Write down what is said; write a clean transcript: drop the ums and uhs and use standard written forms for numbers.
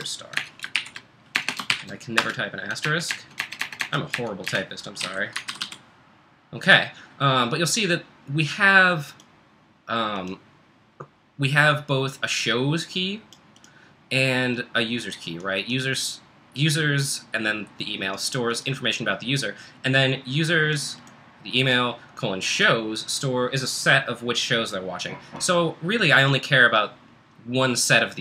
star. And I can never type an asterisk. I'm a horrible typist, I'm sorry. Okay, but you'll see that we have both a shows key and a user's key, right? Users, and then the email stores information about the user, and then users, the email, :shows store is a set of which shows they're watching. So really, I only care about one set of the